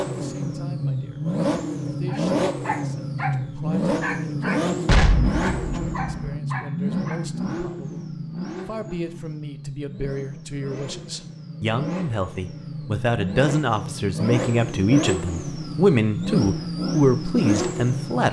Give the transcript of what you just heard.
At the same time, my dear, if they show consent to apply to experience renders most improbable. Far be it from me to be a barrier to your wishes. Young and healthy, without a dozen officers making up to each of them, women, too, who were pleased and flattered